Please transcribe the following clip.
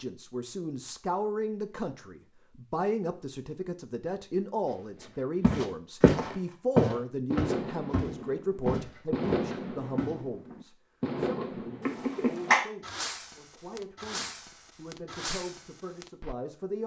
Agents were soon scouring the country, buying up the certificates of the debt in all its varied forms, before the news of Hamilton's great report had reached the humble holders. Some of whom were old sailors or quiet farmers who had been compelled to furnish supplies for the